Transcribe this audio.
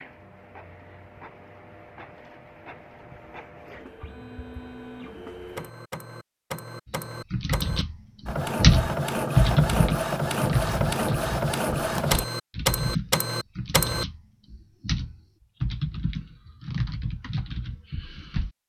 (no speech)